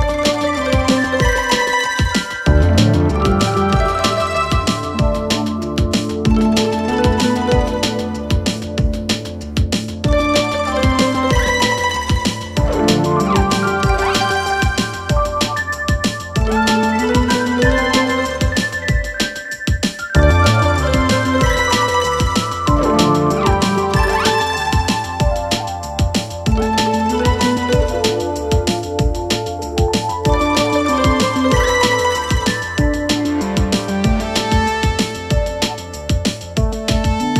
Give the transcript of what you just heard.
(no speech)